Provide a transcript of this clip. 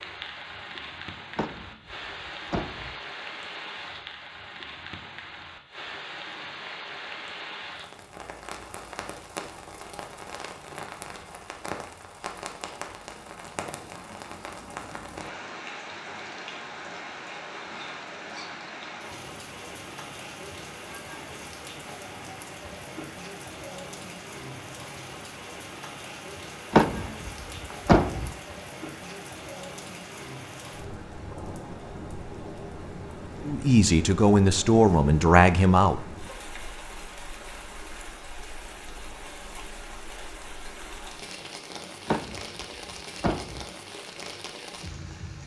Easy to go in the storeroom and drag him out.